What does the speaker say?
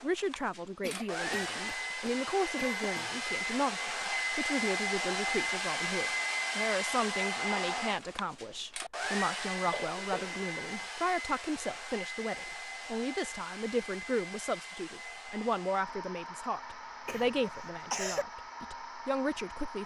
Richard travelled a great deal in England, and in the course of his journey he came to Nottingham, which was near the woodland retreat of Robin Hood. "There are some things that money can't accomplish," remarked young Rockwell rather gloomily. Friar Tuck himself finished the wedding, only this time a different groom was substituted, and one more after the maiden's heart, for they gave her the man she loved. Young Richard quickly